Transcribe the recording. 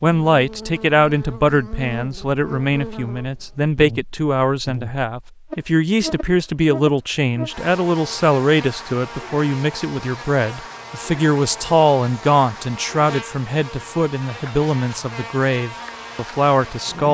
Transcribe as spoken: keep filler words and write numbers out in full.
When light, take it out into buttered pans, let it remain a few minutes, then bake it two hours and a half. If your yeast appears to be a little changed, add a little saleratus to it before you mix it with your bread. The figure was tall and gaunt, and shrouded from head to foot in the habiliments of the grave. The flour to scald.